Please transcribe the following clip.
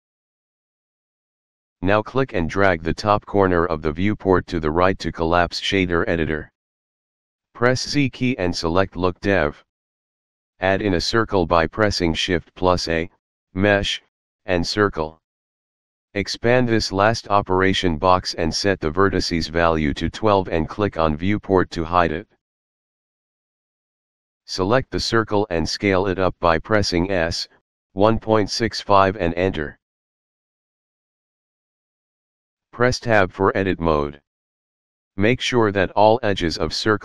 Now click and drag the top corner of the viewport to the right to collapse shader editor. Press Z key and select Look Dev. Add in a circle by pressing Shift+A, Mesh, and Circle. Expand this last operation box and set the vertices value to 12 and click on Viewport to hide it. Select the circle and scale it up by pressing S, 1.65 and enter. Press Tab for edit mode. Make sure that all edges of circle